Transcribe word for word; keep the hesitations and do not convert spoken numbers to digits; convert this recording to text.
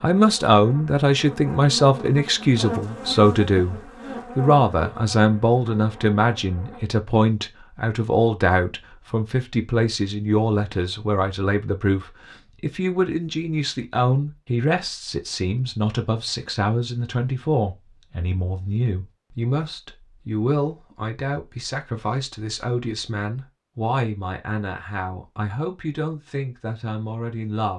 I must own that I should think myself inexcusable so to do, the rather as I am bold enough to imagine it a point out of all doubt from fifty places in your letters where I to labour the proof. If you would ingeniously own, he rests, it seems, not above six hours in the twenty-four, any more than you. You must, you will, I doubt, be sacrificed to this odious man. Why, my Anna Howe, I hope you don't think that I am already in love.